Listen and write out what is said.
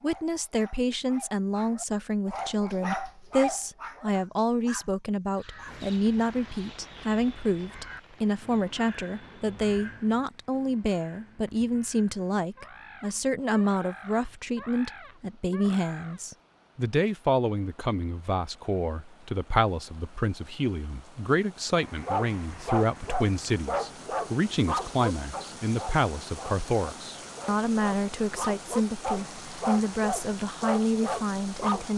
Witness their patience and long suffering with children. This I have already spoken about and need not repeat, having proved, in a former chapter, that they not only bear, but even seem to like, a certain amount of rough treatment at baby hands. The day following the coming of Vas Kor to the palace of the Prince of Helium, great excitement reigned throughout the Twin Cities, reaching its climax in the palace of Carthoris. Not a matter to excite sympathy in the breasts of the highly refined and